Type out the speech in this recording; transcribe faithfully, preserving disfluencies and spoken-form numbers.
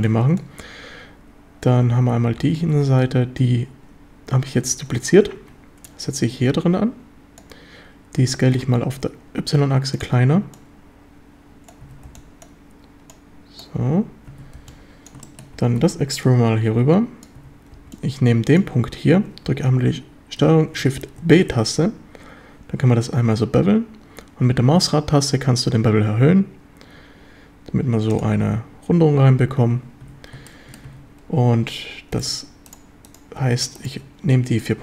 machen. Dann haben wir einmal die Innenseite, die habe ich jetzt dupliziert. Setze ich hier drin an. Die scale ich mal auf der Y-Achse kleiner. So. Dann das Extrude mal hier rüber. Ich nehme den Punkt hier, drücke einmal die Steuerung Shift B Taste. Dann können wir das einmal so beveln. Und mit der Mausrad-Taste kannst du den Bevel erhöhen, damit wir so eine Rundung reinbekommen. Und das heißt, ich nehme die vier